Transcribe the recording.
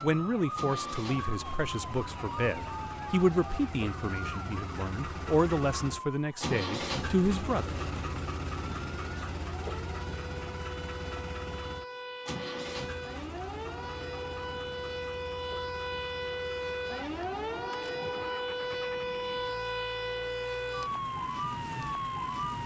When really forced to leave his precious books for bed, he would repeat the information he had learned, or the lessons for the next day, to his brother.